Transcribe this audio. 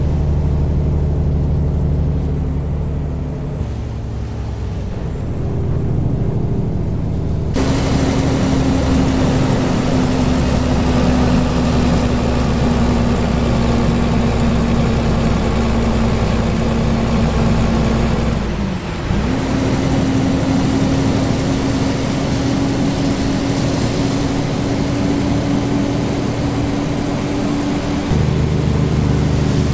(no speech)